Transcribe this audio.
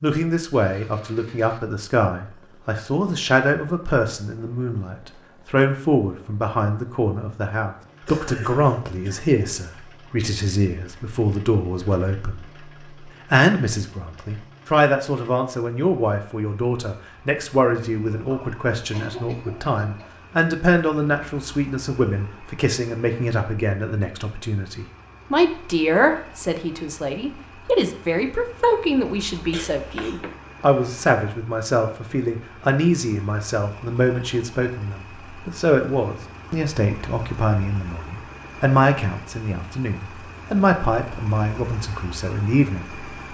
Looking this way after looking up at the sky, I saw the shadow of a person in the moonlight, thrown forward from behind the corner of the house. "Dr. Grantley is here, sir," greeted his ears before the door was well open. "And, Mrs. Grantley, try that sort of answer when your wife or your daughter next worries you with an awkward question at an awkward time, and depend on the natural sweetness of women for kissing and making it up again at the next opportunity." "My dear," said he to his lady, "it is very provoking that we should be so few." I was savage with myself for feeling uneasy in myself the moment she had spoken them, but so it was. The estate to occupy me in the morning, and my accounts in the afternoon, and my pipe and my Robinson Crusoe in the evening.